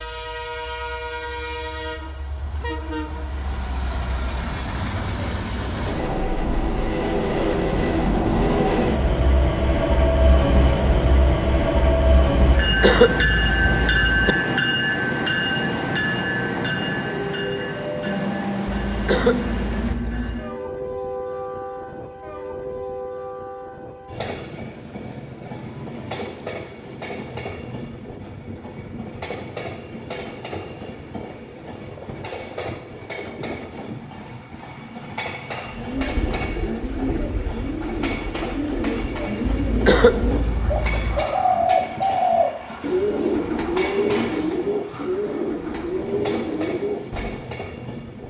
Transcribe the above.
(no speech)